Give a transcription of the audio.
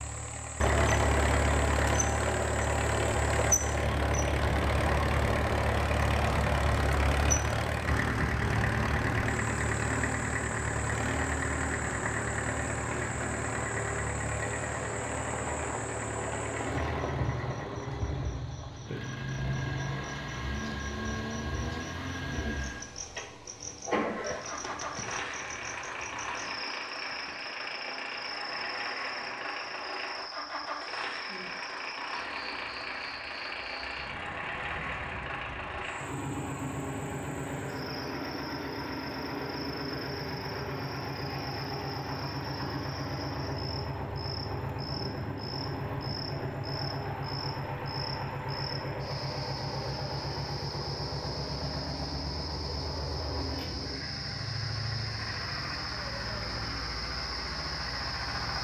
(no speech)